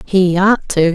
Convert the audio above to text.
He ought to.